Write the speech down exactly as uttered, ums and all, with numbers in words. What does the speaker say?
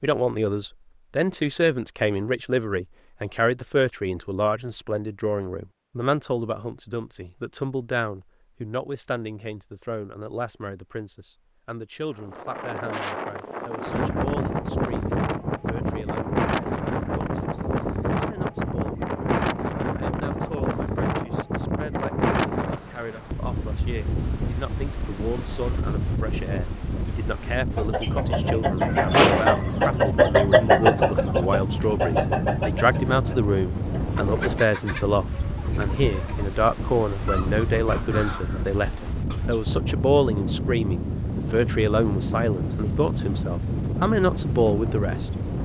We don't want the others." Then two servants came in rich livery, and carried the fir tree into a large and splendid drawing room. The man told about Humpty Dumpty, that tumbled down, who notwithstanding came to the throne, and at last married the princess. And the children clapped their hands and cried. There was such bawling and screaming, the fir tree alone was standing and thought to himself, "Why not to bawl with the rest? I am now tall, my branches spread like pillars that I carried off last year." He did not think of the warm sun and of the fresh air. He did not care for the little cottage children who ran about and prattled when they were in the woods looking for wild strawberries. They dragged him out of the room and up the stairs into the loft, and here, in a dark corner where no daylight could enter, they left him. There was such a bawling and screaming, the fir tree alone was silent, and he thought to himself, "Am I not to bawl with the rest?"